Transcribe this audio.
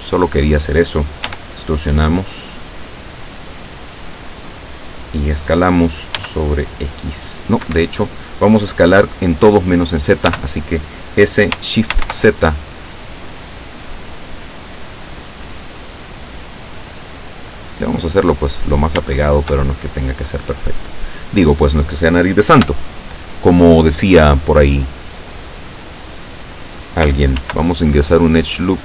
Solo quería hacer eso. Distorsionamos y escalamos sobre X. No, de hecho vamos a escalar en todos menos en Z, así que S, Shift Z. Y vamos a hacerlo pues lo más apegado, pero no es que tenga que ser perfecto. Digo, pues no es que sea nariz de santo, como decía por ahí alguien. Vamos a ingresar un edge loop